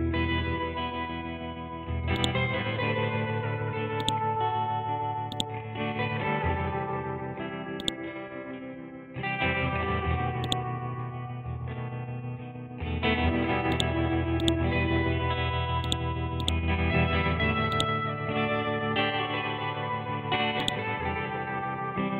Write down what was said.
(no speech)